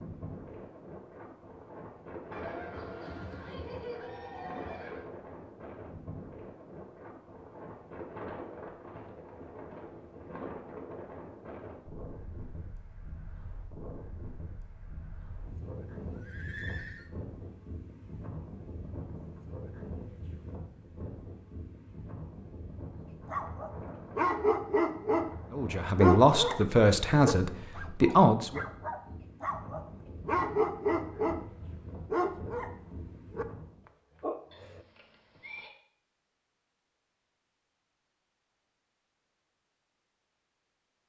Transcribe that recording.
Having lost the first hazard, the odds